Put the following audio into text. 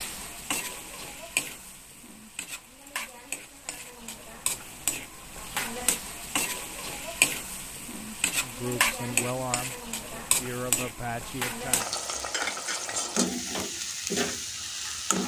Groups and well armed. Fear of Apache attack.